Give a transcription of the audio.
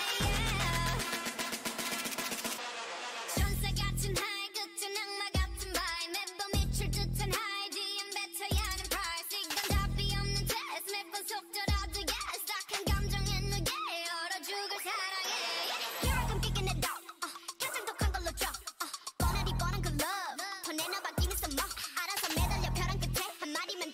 (no speech)